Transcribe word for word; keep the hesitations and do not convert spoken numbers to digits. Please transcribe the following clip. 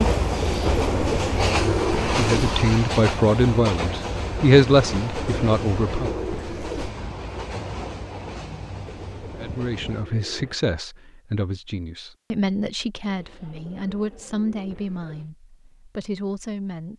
He has attained by fraud and violence. He has lessened, if not overpowered. Admiration of his success and of his genius. It meant that she cared for me and would someday be mine, but it also meant